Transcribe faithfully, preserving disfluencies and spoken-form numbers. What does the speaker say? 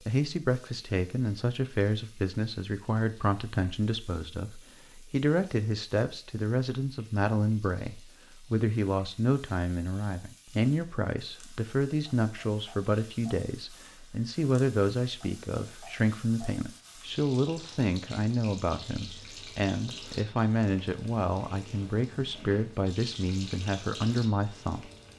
A hasty breakfast taken, and such affairs of business as required prompt attention disposed of, he directed his steps to the residence of Madeline Bray, whither he lost no time in arriving. Name your price, defer these nuptials for but a few days, and see whether those I speak of shrink from the payment. She'll little think I know about him, and, if I manage it well, I can break her spirit by this means and have her under my thumb.